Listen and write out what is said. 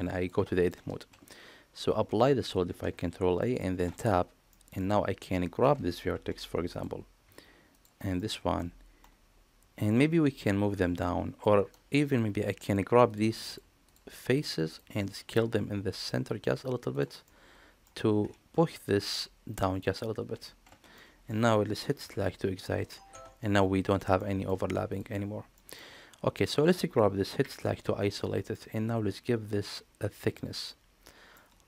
when I go to the edit mode. So apply the solidify, Control A, and then tap, and now I can grab this vertex, for example, and this one, and maybe we can move them down, or even maybe I can grab these faces and scale them in the center just a little bit to push this down just a little bit. And now let's hit select to excite, and now we don't have any overlapping anymore. Okay, so let's grab this, hit select to isolate it, and now let's give this a thickness.